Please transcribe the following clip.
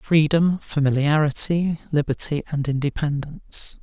freedom, familiarity, liberty and independence.